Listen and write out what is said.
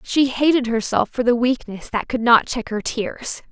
She hated herself for the weakness that could not check her tears.